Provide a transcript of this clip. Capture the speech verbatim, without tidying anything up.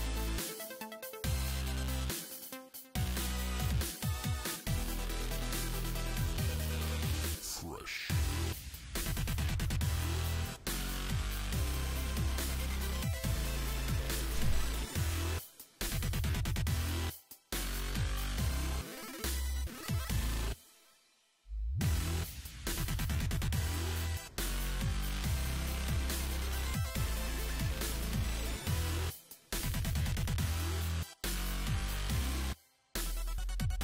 (no speech)